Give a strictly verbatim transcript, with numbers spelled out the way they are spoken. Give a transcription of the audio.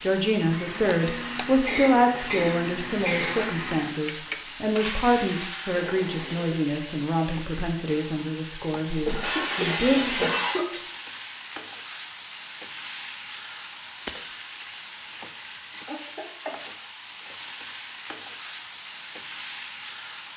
Georgina, her third, was still at school under similar circumstances, and was pardoned her egregious noisiness and romping propensities under the score of youth, who did